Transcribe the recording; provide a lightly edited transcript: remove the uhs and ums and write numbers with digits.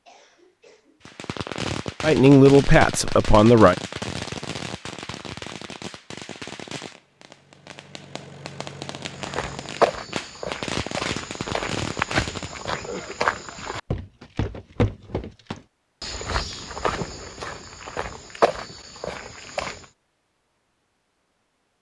Lightning little pats upon the right.